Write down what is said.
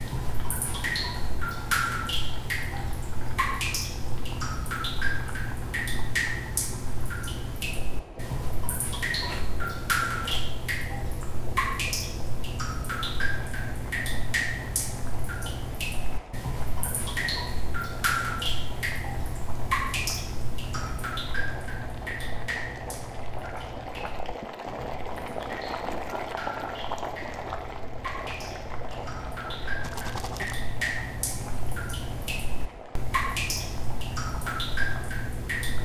(no speech)